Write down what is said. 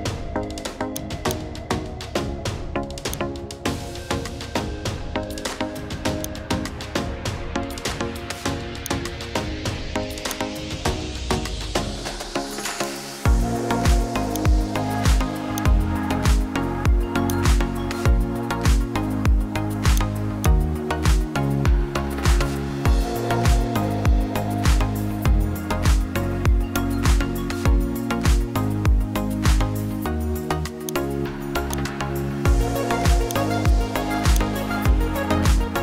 (no speech)